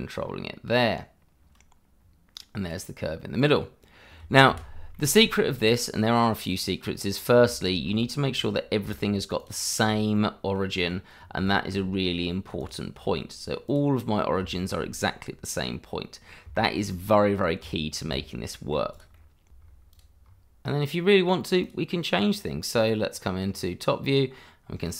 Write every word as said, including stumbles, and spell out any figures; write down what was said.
controlling it there. And there's the curve in the middle. Now, the secret of this, and there are a few secrets, is firstly, you need to make sure that everything has got the same origin, and that is a really important point. So all of my origins are exactly at the same point. That is very, very key to making this work. And then if you really want to, we can change things. So let's come into top view, and we can